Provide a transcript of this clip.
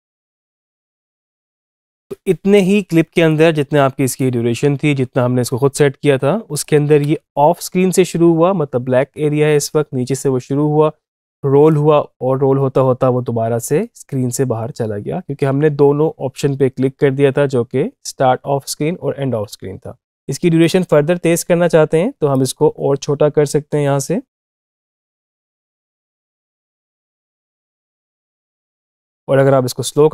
तो इतने ही क्लिप के अंदर जितने आपकी इसकी ड्यूरेशन थी, जितना हमने इसको खुद सेट किया था, उसके अंदर ये ऑफ स्क्रीन से शुरू हुआ, मतलब ब्लैक एरिया है इस वक्त, नीचे से वो शुरू हुआ, रोल हुआ और रोल होता होता वो दोबारा से स्क्रीन से बाहर चला गया, क्योंकि हमने दोनों ऑप्शन पे क्लिक कर दिया था जो कि स्टार्ट ऑफ स्क्रीन और एंड ऑफ स्क्रीन था। इसकी ड्यूरेशन फर्दर तेज करना चाहते हैं तो हम इसको और छोटा कर सकते हैं यहाँ से, और अगर आप इसको स्लो